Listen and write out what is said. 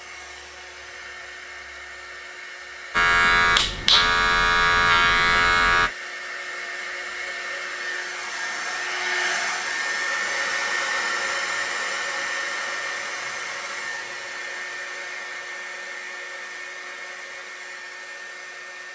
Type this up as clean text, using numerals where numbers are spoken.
(no speech)